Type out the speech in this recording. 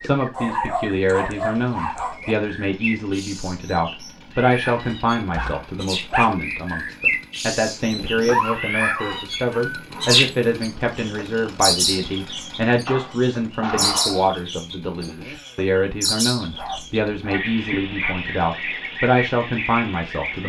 Some of these peculiarities are known, the others may easily be pointed out, but I shall confine myself to the most prominent amongst them. At that same period, North America was discovered, as if it had been kept in reserve by the deity, and had just risen from beneath the waters of the deluge. Peculiarities are known, the others may easily be pointed out, but I shall confine myself to the